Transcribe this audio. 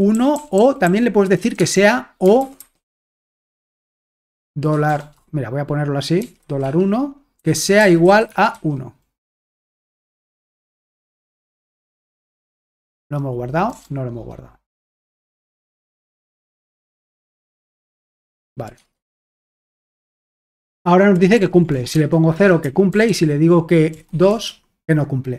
1 o también le puedes decir que sea o dólar, mira, voy a ponerlo así, $1, que sea igual a 1. ¿Lo hemos guardado? No lo hemos guardado. Vale. Ahora nos dice que cumple. Si le pongo 0, que cumple, y si le digo que 2, que no cumple.